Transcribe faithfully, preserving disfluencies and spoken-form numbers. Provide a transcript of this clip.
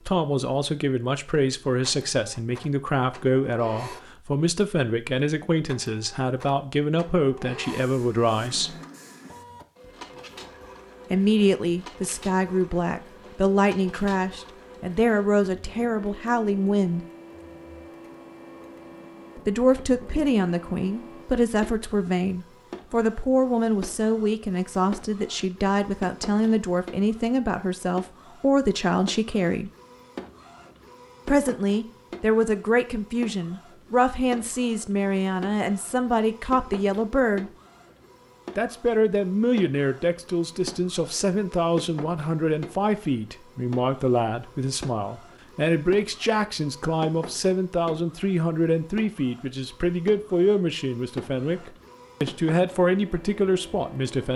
Tom was also given much praise for his success in making the craft go at all, for Mister Fenwick and his acquaintances had about given up hope that she ever would rise. Immediately the sky grew black, the lightning crashed, and there arose a terrible howling wind. The dwarf took pity on the queen, but his efforts were vain, for the poor woman was so weak and exhausted that she died without telling the dwarf anything about herself or the child she carried. Presently there was a great confusion. Rough hands seized Mariana, and somebody caught the yellow bird. "That's better than millionaire Dextel's distance of seven thousand one hundred five feet, remarked the lad with a smile. "And it breaks Jackson's climb of seven thousand three hundred three feet, which is pretty good for your machine, Mister Fenwick. To head for any particular spot, Mister Fenwick?"